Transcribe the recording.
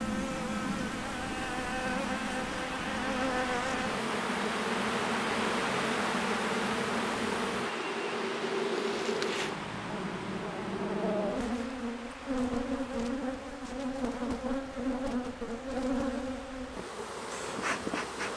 (no speech)